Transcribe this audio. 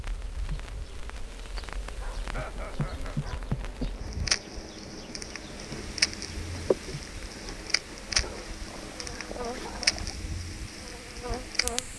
(no speech)